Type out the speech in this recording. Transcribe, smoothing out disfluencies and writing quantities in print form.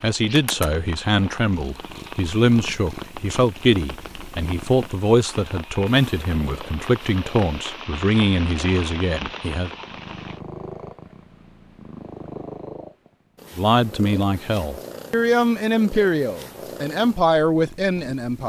As he did so, his hand trembled, his limbs shook, he felt giddy, and he thought the voice that had tormented him with conflicting taunts was ringing in his ears again. He had lied to me like hell. Imperium in Imperio, an empire within an empire.